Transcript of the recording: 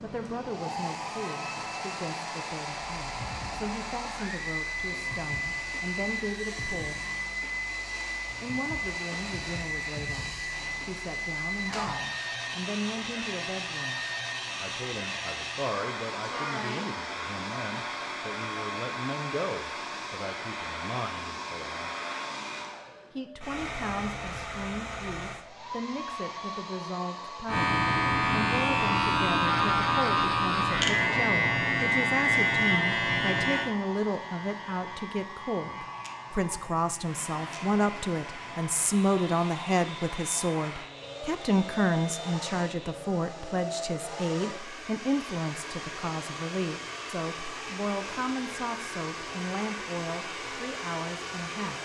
But their brother was no fool to guess what they would have. So he fastened the rope to a stone, and then gave it a pull. In one of the rooms the dinner was laid out. He sat down and dined, and then went into a bedroom. I told him I was sorry, but I couldn't do anything for him then, that we were letting men go, for that people in mind and so on. Heat 20 pounds of string grease, then mix it with the dissolved powder, and boil them together till the whole becomes a thick jelly, which is ascertained by taking a little of it out to get cold. Prince crossed himself, went up to it, and smote it on the head with his sword. Captain Kearns, in charge at the fort, pledged his aid and influence to the cause of relief. Soap, boil common soft soap in lamp oil 3 hours and a half.